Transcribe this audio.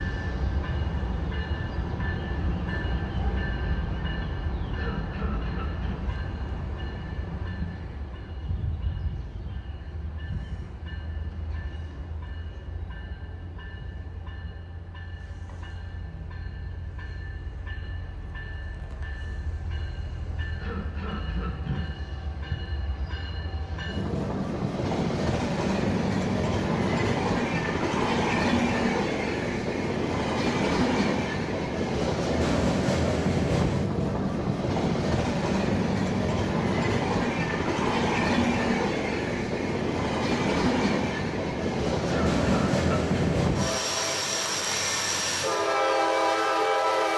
(no speech)